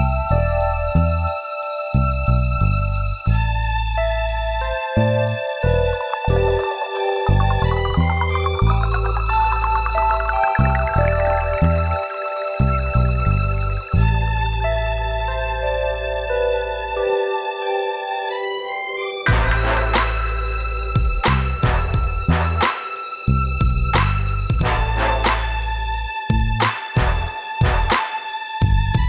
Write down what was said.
(no speech)